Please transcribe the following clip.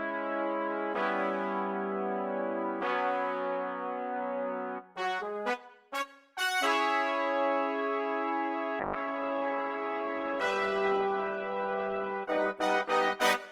(no speech)